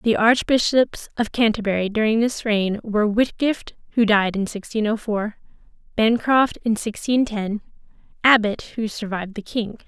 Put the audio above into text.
The Archbishops of Canterbury during this reign were Whitgift, who died in 1604, Bancroft in 1610, Abbot, who survived the king.